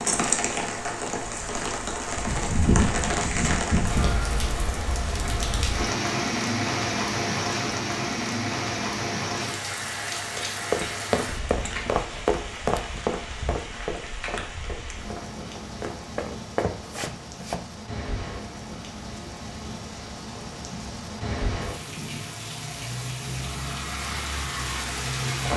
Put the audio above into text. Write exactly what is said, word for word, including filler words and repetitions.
(no speech)